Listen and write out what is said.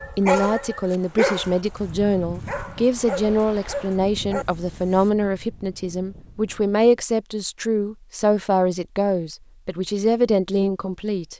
in an article in the British Medical Journal, gives a general explanation of the phenomena of hypnotism, which we may accept as true so far as it goes, but which is evidently incomplete.